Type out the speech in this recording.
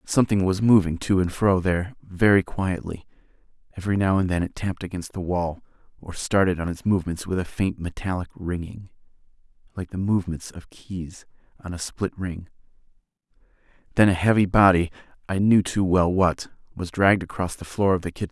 Something was moving to and fro there, very quietly. Every now and then it tapped against the wall, or started on its movements with a faint metallic ringing, like the movements of keys on a split ring. Then a heavy body, I knew too well what, was dragged across the floor of the kitchen.